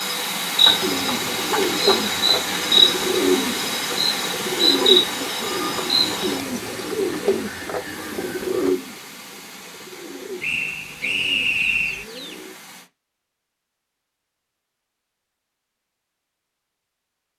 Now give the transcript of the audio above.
(no speech)